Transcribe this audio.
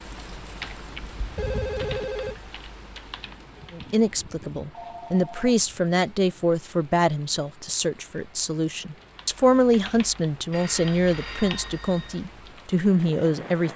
inexplicable, and the priest from that day forth forbade himself to search for its solution. He was formerly huntsman to Monseigneur the Prince de Conti, to whom he owes everything.